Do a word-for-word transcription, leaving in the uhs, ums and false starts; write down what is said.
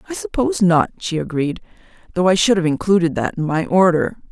I suppose not, she agreed, though I should have included that in my order.